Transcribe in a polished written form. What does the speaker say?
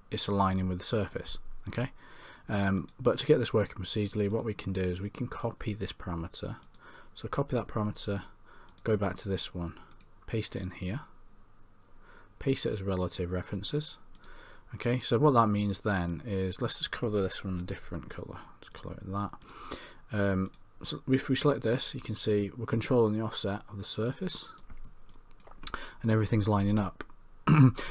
it's aligning with the surface. Okay, but to get this working procedurally, what we can do is we can copy this parameter. So copy that parameter, go back to this one, paste it in here, paste it as relative references. Okay, so what that means then is, let's just colour this one a different colour. Let's colour it that. So if we select this, you can see we're controlling the offset of the surface and everything's lining up.